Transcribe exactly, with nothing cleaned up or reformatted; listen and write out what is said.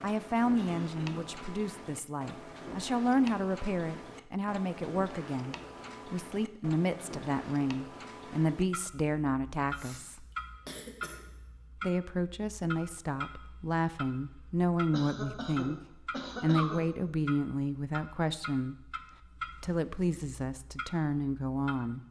I have found the engine which produced this light. I shall learn how to repair it and how to make it work again. We sleep in the midst of that ring, and the beasts dare not attack us. They approach us and they stop, laughing, knowing what we think, and they wait obediently without question till it pleases us to turn and go on.